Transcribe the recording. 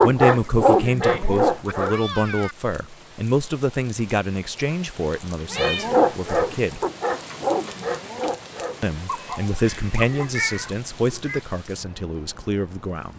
One day Mukoki came to the post with a little bundle of fur, and most of the things he got in exchange for it, Mother says, were for the kid. And with his companion's assistance, hoisted the carcass until it was clear of the ground.